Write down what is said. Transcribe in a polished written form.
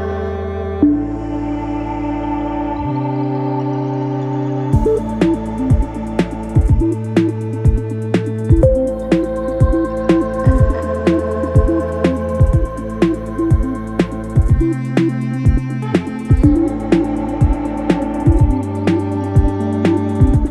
(no speech)